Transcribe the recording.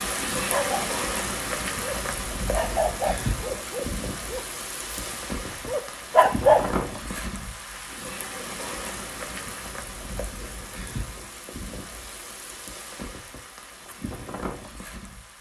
(no speech)